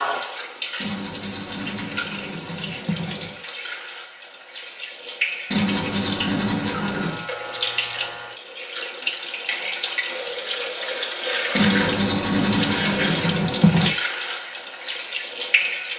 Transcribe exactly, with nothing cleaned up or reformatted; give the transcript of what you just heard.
(no speech)